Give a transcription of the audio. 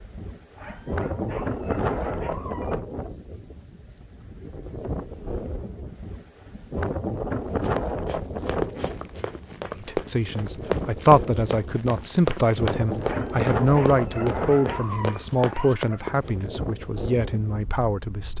I thought that as I could not sympathize with him, I had no right to withhold from him the small portion of happiness which was yet in my power to bestow.